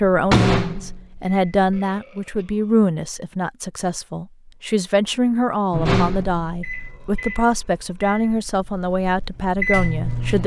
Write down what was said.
her own means, and had done that which would be ruinous if not successful. She was venturing her all upon the dive, with the prospects of drowning herself on the way out to Patagonia, should